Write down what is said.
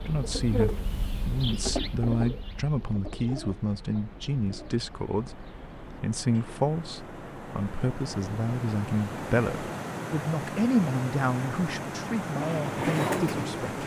cannot see her once, though I drum upon the keys with most ingenious discords, and sing false on purpose as loud as I can bellow. Would knock any man down who should treat my aunt with disrespect.